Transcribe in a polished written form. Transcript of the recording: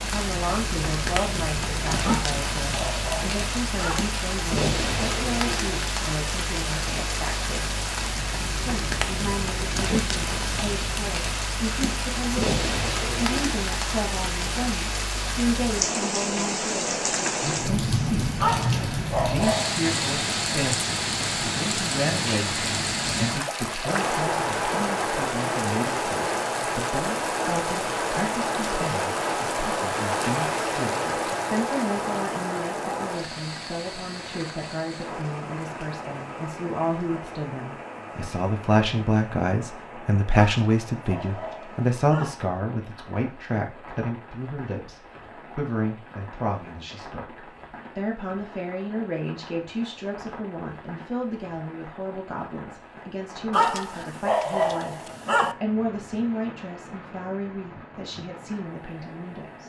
On the lawn team, I love my basketball player. I guess since I'm a deep friend, that's what I do. And I think they have to get back to. Mine was a condition, page 4. You think that I would. And even that 12 hours in front. Engaged in going on through. These fearful fancies into that way, and it's the choice of the human people to notice them. The boy felt practiced his hand, and Jim's truth. Spencer and Nicola and the rest of the Wilsons fell upon the troops that guarded the queen and dispersed them, and slew all who withstood them. I saw the flashing black eyes, and the passion-wasted figure, and I saw the scar with its white track cutting through her lips, quivering and throbbing as she spoke. Thereupon the fairy, in a rage, gave 2 strokes of her wand, and filled the gallery with horrible goblins, against whom the prince had to fight to his life, and wore the same white dress and flowery wreath that she had seen in the painted windows.